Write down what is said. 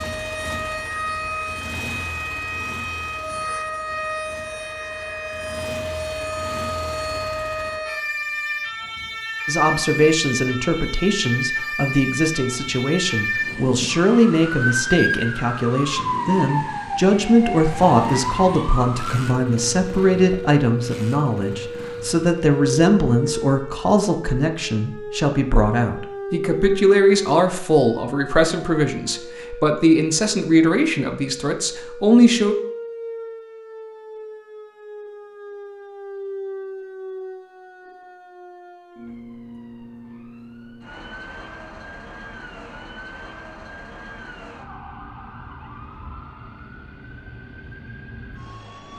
His observations and interpretations of the existing situation will surely make a mistake in calculation. Then, judgment or thought is called upon to combine the separated items of knowledge so that their resemblance or causal connection shall be brought out. The capitularies are full of repressive provisions, but the incessant reiteration of these threats only shows